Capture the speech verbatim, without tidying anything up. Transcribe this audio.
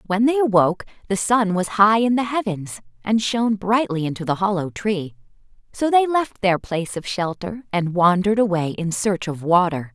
When they awoke, the sun was high in the heavens and shone brightly into the hollow tree. So they left their place of shelter and wandered away in search of water.